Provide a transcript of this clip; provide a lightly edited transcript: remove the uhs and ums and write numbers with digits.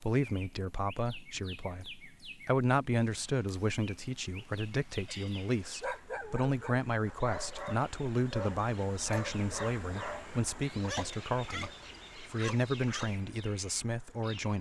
"Believe me, dear Papa," she replied, "I would not be understood as wishing to teach you or to dictate to you in the least, but only grant my request not to allude to the Bible as sanctioning slavery when speaking with Mr. Carlton," for he had never been trained either as a smith or a joiner.